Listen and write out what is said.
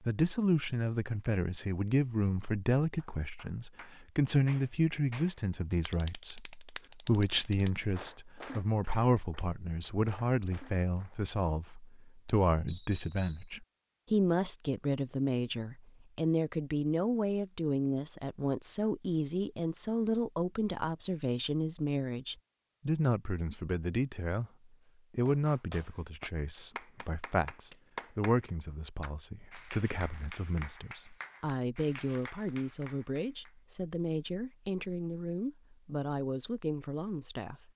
The dissolution of the Confederacy would give room for delicate questions concerning the future existence of these rights, which the interest of more powerful partners would hardly fail to solve to our disadvantage. He must get rid of the major, and there could be no way of doing this at once so easy and so little open to observation as marriage. Did not prudence forbid the detail, it would not be difficult to trace, by facts, the workings of this policy to the cabinets of ministers. "I beg your pardon, Silverbridge," said the major, entering the room, "but I was looking for Longstaff."